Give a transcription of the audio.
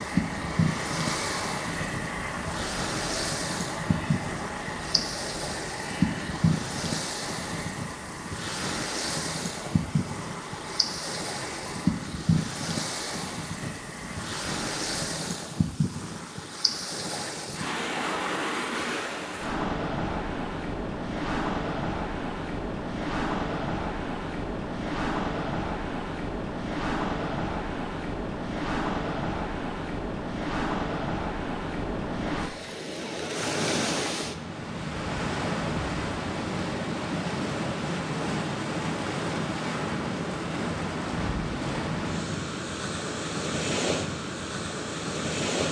(no speech)